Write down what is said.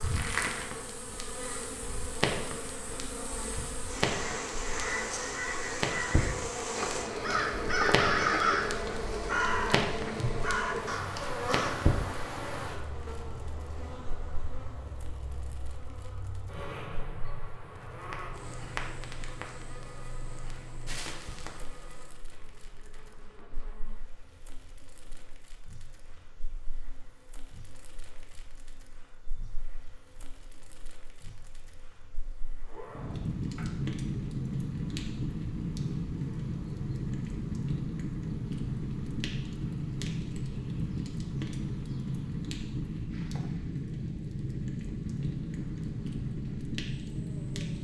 (no speech)